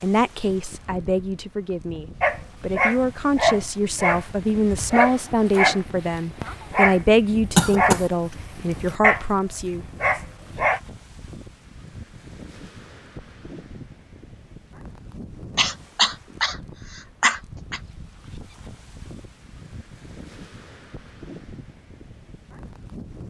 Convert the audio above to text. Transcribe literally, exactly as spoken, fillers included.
In that case, I beg you to forgive me. But if you are conscious yourself of even the smallest foundation for them, then I beg you to think a little, and if your heart prompts you,